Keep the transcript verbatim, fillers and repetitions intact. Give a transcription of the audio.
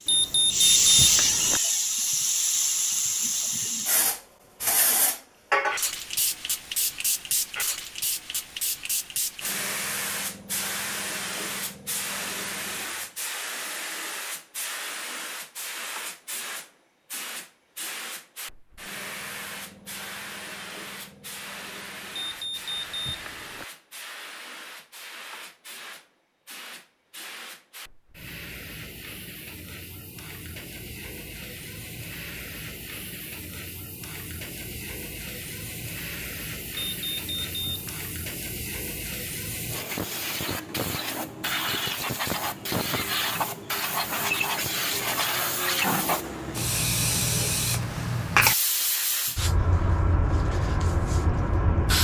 (no speech)